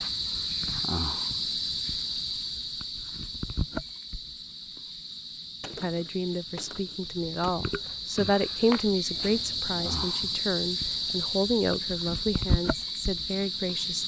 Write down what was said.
Had I dreamed of her speaking to me at all, so that it came to me as a great surprise when she turned and, holding out her lovely hands, said very graciously,